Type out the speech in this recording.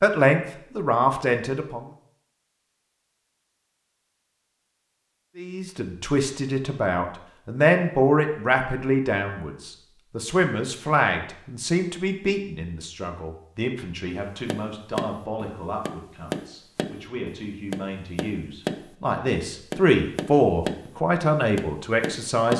At length the raft entered upon seized and twisted it about, and then bore it rapidly downwards. The swimmers flagged and seemed to be beaten in the struggle. The infantry have two most diabolical upward cuts, which we are too humane to use. Like this, 3, 4, quite unable to exercise